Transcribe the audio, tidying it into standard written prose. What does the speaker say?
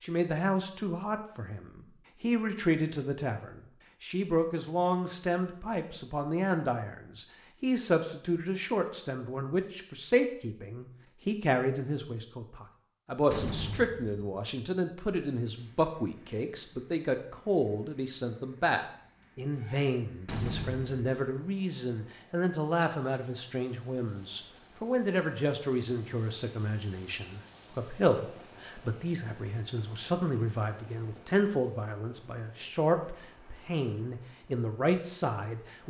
She made the house too hot for him. He retreated to the tavern. She broke his long stemmed pipes upon the andirons. He substituted a short stemmed one which, for safe keeping, he carried in his waistcoat pocket. I bought some strychnine in Washington and put it in his buckwheat cakes, but they got cold and he sent them back. In vain did his friends endeavor to reason and then to laugh him out of his strange whims. For when did ever jest or reason cure a sick imagination? A pill. But these apprehensions were suddenly revived again with tenfold violence by a sharp pain in the right side,